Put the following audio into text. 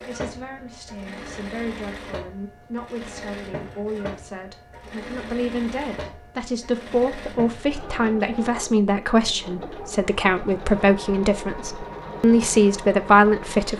It is very mysterious and very dreadful, and notwithstanding all you have said, I cannot believe him dead. That is the 4th or 5th time that you've asked me that question, said the Count with provoking indifference. Suddenly seized with a violent fit of